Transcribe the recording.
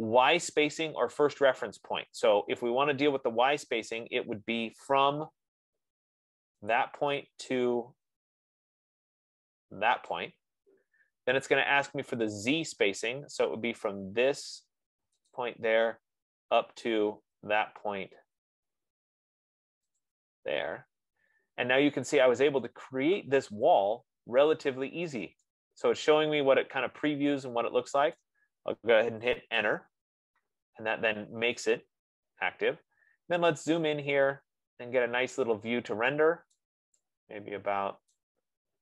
Y spacing or first reference point. So if we want to deal with the Y spacing, it would be from that point to that point. Then it's going to ask me for the Z spacing. So it would be from this point there up to that point there. And now you can see I was able to create this wall relatively easy. So it's showing me what it kind of previews and what it looks like. I'll go ahead and hit enter, and that then makes it active. Then let's zoom in here and get a nice little view to render, maybe about